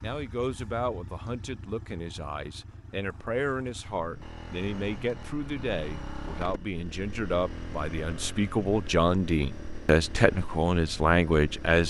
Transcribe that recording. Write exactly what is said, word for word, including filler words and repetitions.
Now he goes about with a hunted look in his eyes and a prayer in his heart that he may get through the day without being gingered up by the unspeakable John Dean. As technical in his language as